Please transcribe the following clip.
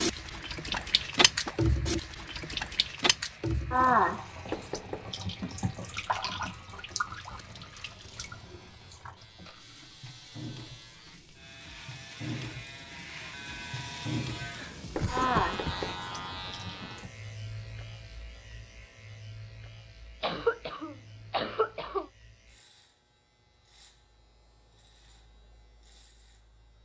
(no speech)